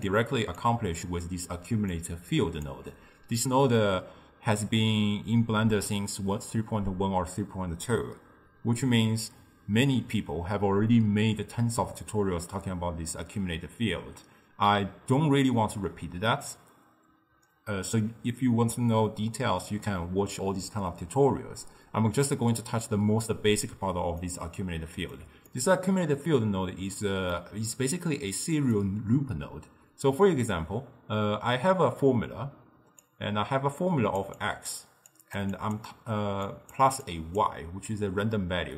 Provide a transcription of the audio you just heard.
directly accomplished with this accumulate field node. This node has been in Blender since 3.1 or 3.2, which means many people have already made tons of tutorials talking about this accumulate field. I don't really want to repeat that. So if you want to know details, you can watch all these kind of tutorials. I'm just going to touch the most basic part of this accumulate field. This accumulate field node is basically a serial loop node. So for example, I have a formula, and I have a formula of x, and I'm plus a y, which is a random value.